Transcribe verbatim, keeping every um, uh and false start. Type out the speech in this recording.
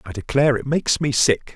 I declare it makes me sick.